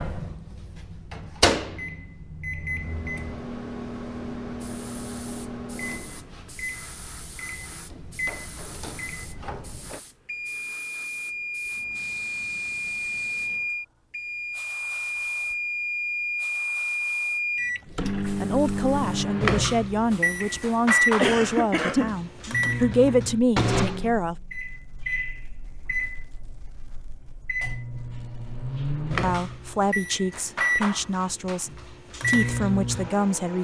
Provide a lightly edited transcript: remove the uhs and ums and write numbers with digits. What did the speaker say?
An old calash under the shed yonder, which belongs to a bourgeois of the town, who gave it to me to take care of. Wow, flabby cheeks, pinched nostrils, teeth from which the gums had